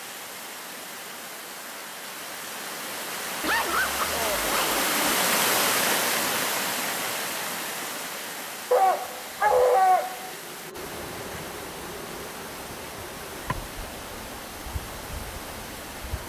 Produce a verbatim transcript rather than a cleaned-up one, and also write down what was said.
(no speech)